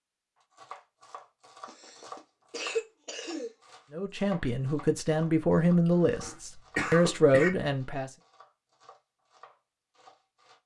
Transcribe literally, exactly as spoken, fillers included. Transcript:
No champion who could stand before him in the lists. Nearest road and passing.